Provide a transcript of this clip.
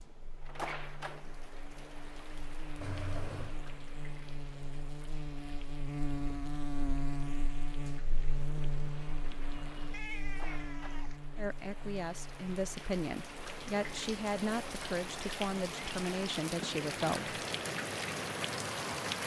Acquiesced in this opinion, yet she had not the courage to form the determination that she would go.